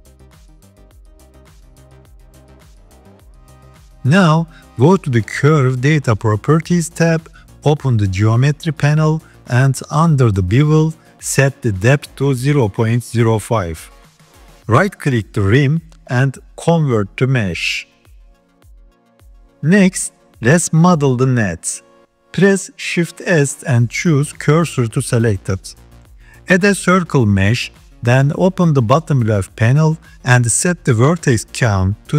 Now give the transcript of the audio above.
Now, go to the Curve Data Properties tab, open the Geometry panel, and under the bevel, set the depth to 0.05. Right-click the rim and convert to mesh. Next, let's model the net. Press Shift-S and choose Cursor to select it. Add a circle mesh, then open the bottom left panel and set the vertex count to